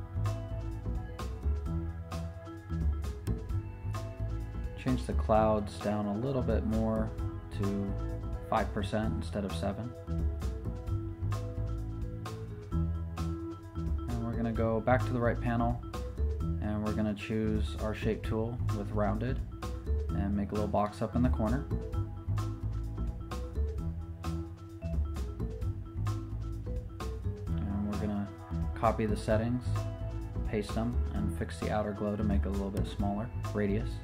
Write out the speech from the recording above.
Change the clouds down a little bit more to 5% instead of 7%. And we're going to go back to the right panel and we're going to choose our shape tool with rounded and make a little box up in the corner. And we're going to copy the settings, paste them, and fix the outer glow to make it a little bit smaller radius.